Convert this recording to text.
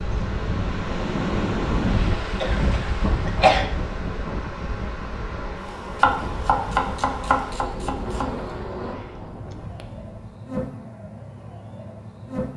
(no speech)